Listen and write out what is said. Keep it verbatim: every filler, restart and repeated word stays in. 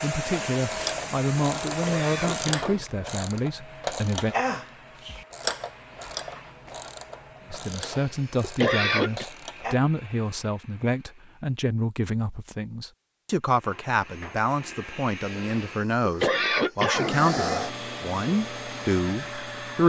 In particular, I remarked that when they are about to increase their families, an event in a certain dusty gabbiness, down that heel self-neglect and general giving up of things. She took off her cap and balanced the point on the end of her nose, while she counted one, two, three.